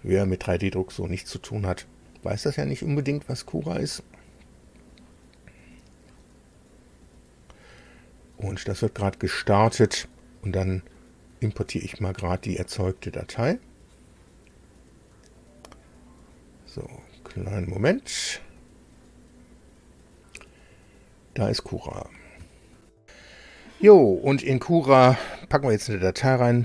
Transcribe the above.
Wer mit 3D-Druck so nichts zu tun hat, weiß das ja nicht unbedingt, was Cura ist. Und das wird gerade gestartet und dann importiere ich mal gerade die erzeugte Datei. So, kleinen Moment. Da ist Cura. Jo, und in Cura packen wir jetzt eine Datei rein,